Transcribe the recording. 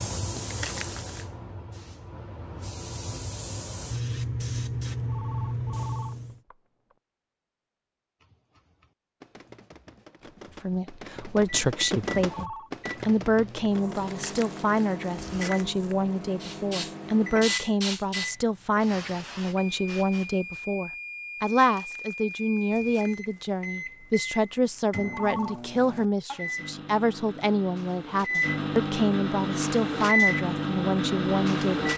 What a trick she played him. And the bird came and brought a still finer dress than the one she'd worn the day before. At last, as they drew near the end of the journey, this treacherous servant threatened to kill her mistress if she ever told anyone what had happened. The bird came and brought a still finer dress than the one she'd worn the day before.